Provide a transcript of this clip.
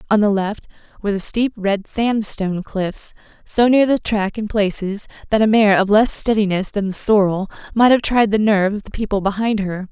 On the left were the steep red sandstone cliffs, so near the track in places that a mare of less steadiness than the sorrel might have tried the nerve of the people behind her.